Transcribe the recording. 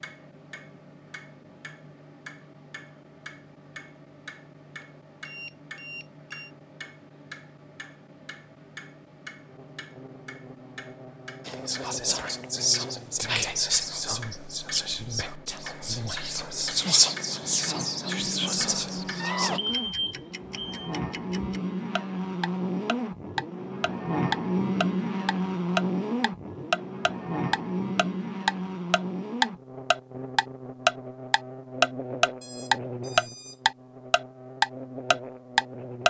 (no speech)